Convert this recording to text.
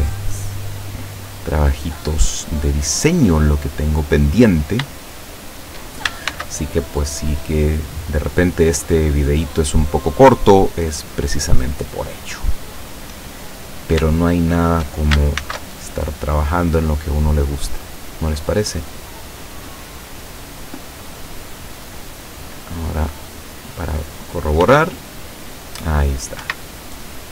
trabajitos de diseño lo que tengo pendiente. Así que pues sí que de repente este videito es un poco corto, es precisamente por ello. Pero no hay nada como estar trabajando en lo que a uno le gusta, ¿no les parece? Ahora, para corroborar, ahí está.